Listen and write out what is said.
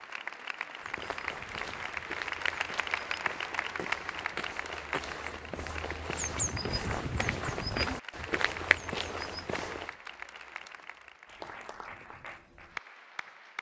(no speech)